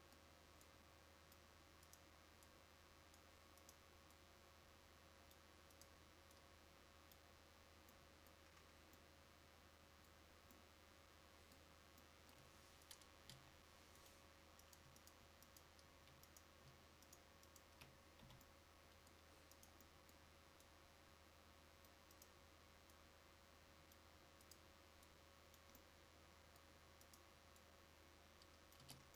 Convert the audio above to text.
(no speech)